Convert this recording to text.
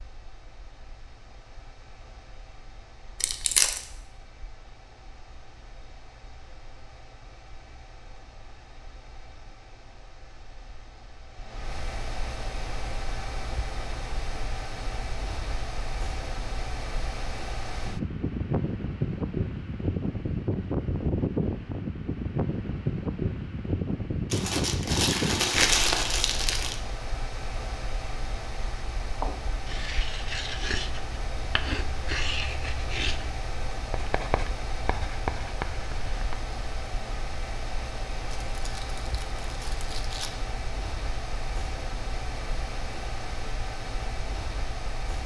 (no speech)